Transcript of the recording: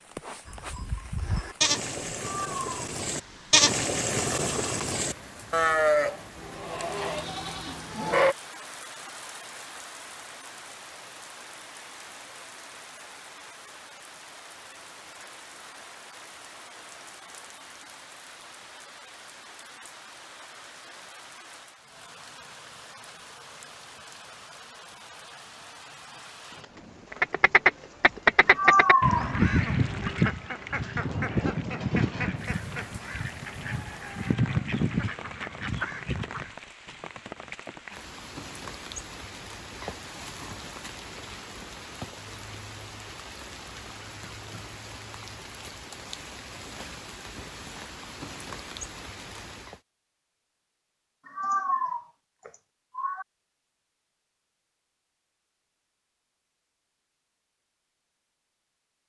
(no speech)